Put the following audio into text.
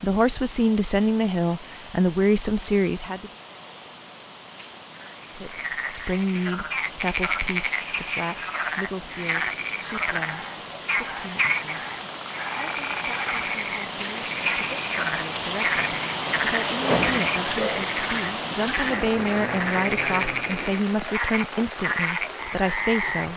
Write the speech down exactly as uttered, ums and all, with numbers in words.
The horse was seen descending the hill, and the wearisome Ceres had to pits, spring mead, Capel's Peace, the flats, Littlefield, Sheepland, sixteen acres. How can this calculation of destination predict somebody of directing, without any idea of who it is to be, jump on the bay mare and ride across, and say he must return instantly, that I say so?